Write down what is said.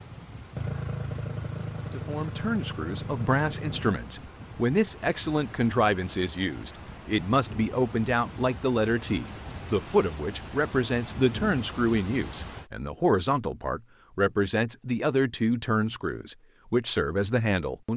to form turn screws of brass instruments. When this excellent contrivance is used, it must be opened out like the letter T, the foot of which represents the turn screw in use, and the horizontal part represents the other two turn screws, which serve as the handle.